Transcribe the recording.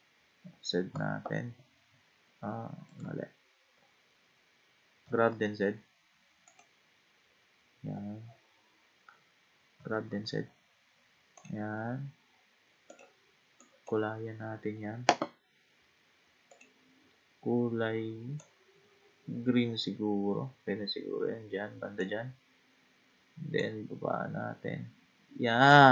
Send natin. Mali. Grab then send. Yan. Grab then send. Yan. Kulayan natin yan. Kulay green siguro. Pwede siguro yan dyan. Banda dyan. Then, baba natin. Yan.